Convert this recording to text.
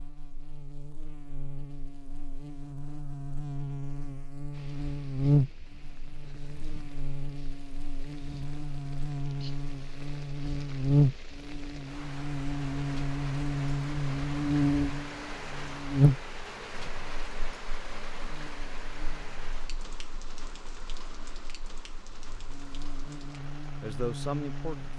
As though some important